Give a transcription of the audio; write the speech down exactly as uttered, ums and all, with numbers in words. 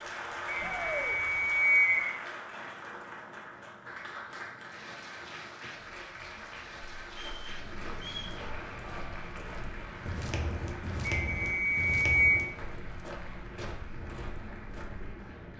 (no speech)